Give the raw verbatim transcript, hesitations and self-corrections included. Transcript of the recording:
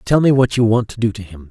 Tell me what you want to do to him.